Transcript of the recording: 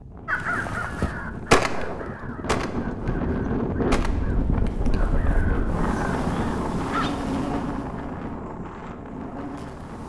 (no speech)